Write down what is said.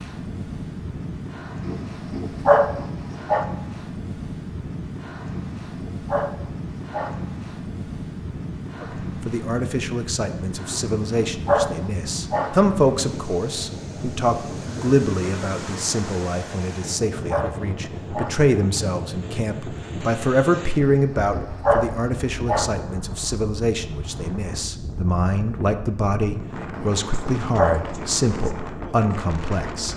For the artificial excitements of civilization which they miss. Some folks, of course, who talk glibly about the simple life when it is safely out of reach, betray themselves in camp by forever peering about for the artificial excitements of civilization which they miss. The mind, like the body, grows quickly hard, simple, uncomplex.